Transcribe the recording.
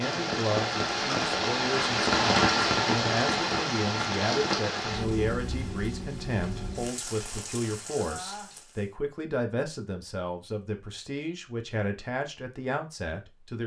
hand in glove with chiefs, warriors, and spies, and as he begins, the adage that familiarity breeds contempt holds with peculiar force. They quickly divested themselves of the prestige which had attached at the outset to their